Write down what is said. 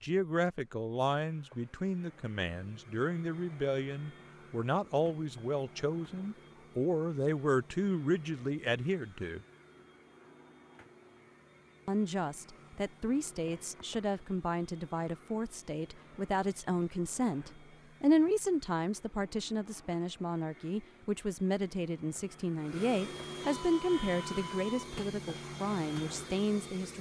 Geographical lines between the commands during the rebellion were not always well chosen, or they were too rigidly adhered to. Unjust that 3 states should have combined to divide a 4th state without its own consent. And in recent times, the partition of the Spanish monarchy, which was meditated in 1698, has been compared to the greatest political crime which stains the history